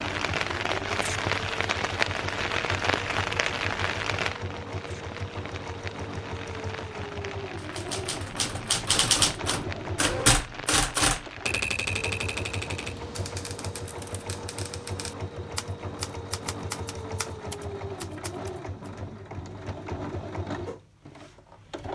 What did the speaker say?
(no speech)